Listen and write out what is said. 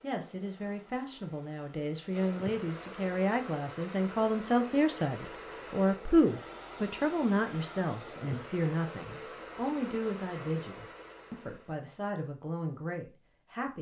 Yes, it is very fashionable nowadays for young ladies to carry eyeglasses and call themselves nearsighted or pooh. But trouble not yourself and fear nothing. Only do as I bid you. Comfort by the side of a glowing grate, happy